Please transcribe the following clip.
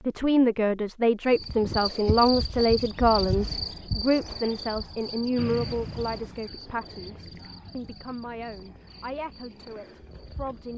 Between the girders they draped themselves in long stellated garlands, grouped themselves in innumerable kaleidoscopic patterns, and become my own. I echoed to it, throbbed in